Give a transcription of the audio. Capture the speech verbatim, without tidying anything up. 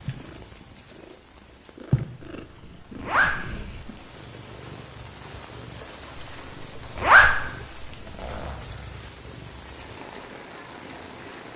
(no speech)